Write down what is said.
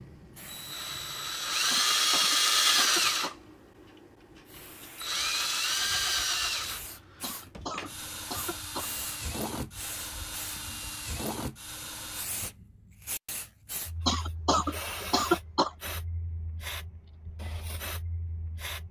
(no speech)